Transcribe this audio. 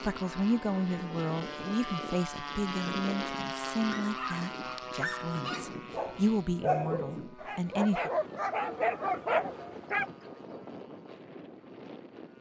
Freckles, when you go into the world and you can face a big audience and sing like that just once, you will be immortal, and anything